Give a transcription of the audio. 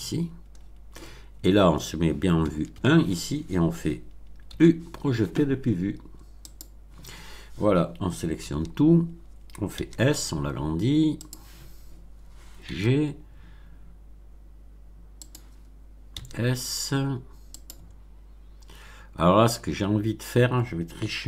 ici. Et là, on se met bien en vue 1 ici et on fait U, projeter depuis vue. Voilà, on sélectionne tout. On fait S, on l'agrandit. G. S. Alors là, ce que j'ai envie de faire, je vais tricher.